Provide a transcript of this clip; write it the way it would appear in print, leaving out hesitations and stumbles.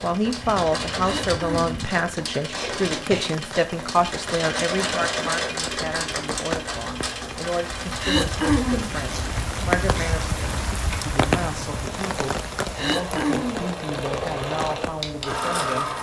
while he followed, the house served a long passage through the kitchen, stepping cautiously on every dark mark and pattern from the oilcloth in order to continue his footprints. Margaret ran upstairs. So the people,